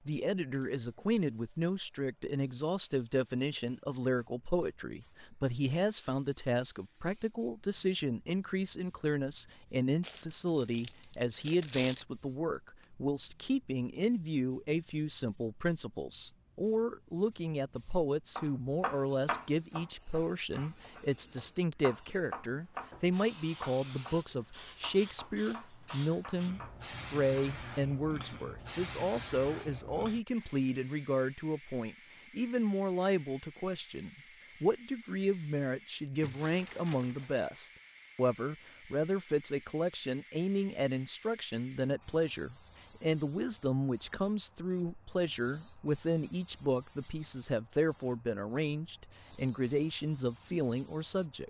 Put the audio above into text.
The editor is acquainted with no strict and exhaustive definition of lyrical poetry, but he has found the task of practical decision increase in clearness and in facility as he advanced with the work, whilst keeping in view a few simple principles, or looking at the poets who more or less give each portion its distinctive character. They might be called the books of Shakespeare, Milton, Gray, and Wordsworth. This also is all he can plead in regard to a point even more liable to question: what degree of merit should give rank among the best? However, rather fits a collection aiming at instruction than at pleasure, and the wisdom which comes through pleasure. Within each book the pieces have therefore been arranged in gradations of feeling or subject.